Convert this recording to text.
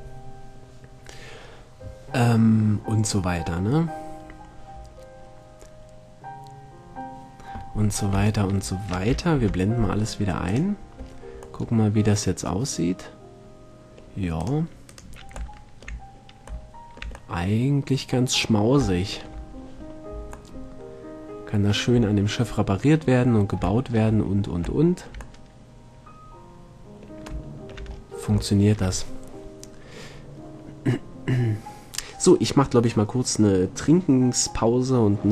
Und so weiter, ne? Und so weiter und so weiter. Wir blenden mal alles wieder ein. Gucken mal, wie das jetzt aussieht. Ja. Eigentlich ganz schmausig. Kann das schön an dem Schiff repariert werden und gebaut werden und. Funktioniert das. So, ich mache, glaube ich, mal kurz eine Trinkenspause und